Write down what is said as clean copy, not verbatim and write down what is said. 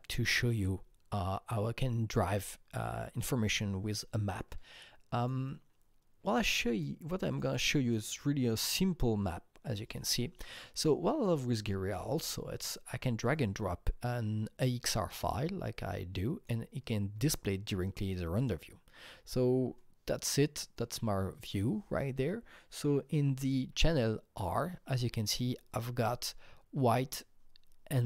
to show you how I can drive information with a map. What I'm gonna show you is really a simple map, as you can see. So what I love with Guerilla also, I can drag and drop an AXR file like I do, and it can display directly the render view. So that's it, that's my view right there. So in the channel R, as you can see, I've got white